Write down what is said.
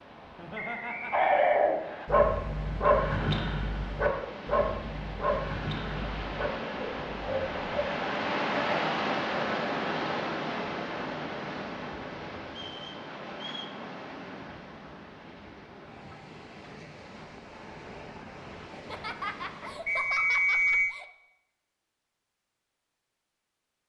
(no speech)